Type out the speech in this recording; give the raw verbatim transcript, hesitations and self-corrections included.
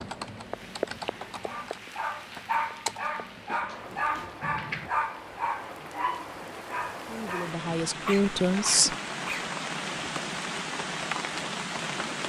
The highest quarters.